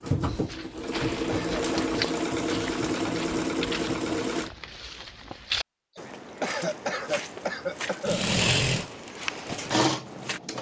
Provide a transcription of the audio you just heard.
(no speech)